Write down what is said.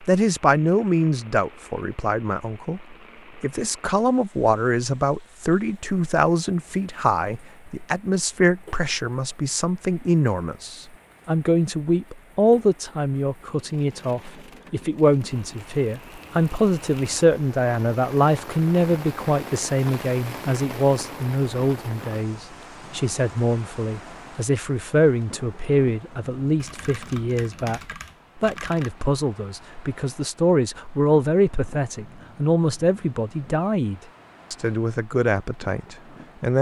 "That is by no means doubtful," replied my uncle. "If this column of water is about 32,000 feet high, the atmospheric pressure must be something enormous." "I'm going to weep all the time you're cutting it off, if it won't interfere. I'm positively certain, Diana, that life can never be quite the same again as it was in those olden days," she said mournfully, as if referring to a period of at least 50 years back. That kind of puzzled us, because the stories were all very pathetic, and almost everybody died. With a good appetite, and then